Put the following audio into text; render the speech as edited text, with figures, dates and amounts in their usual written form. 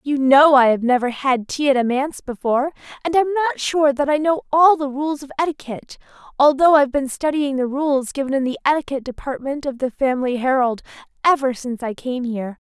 You know I have never had tea at a manse before, and I'm not sure that I know all the rules of etiquette, although I've been studying the rules given in the etiquette department of the Family Herald ever since I came here.